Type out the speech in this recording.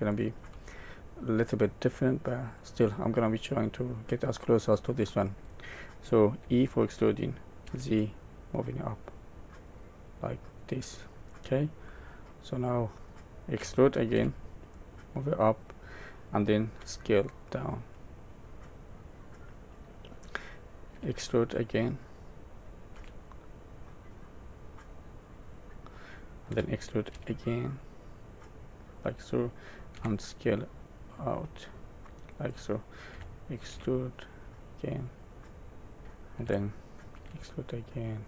gonna be a little bit different, but still I'm gonna be trying to get as close as to this one. So E for extruding, Z moving up like this. Okay, so now extrude again, move it up, and then scale down. Extrude again, and then extrude again like so, and scale out like so. Extrude again, and then extrude again,